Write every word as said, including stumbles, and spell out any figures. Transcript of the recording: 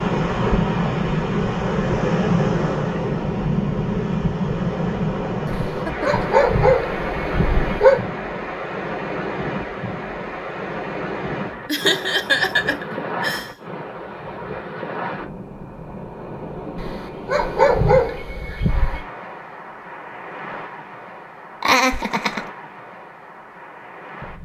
(no speech)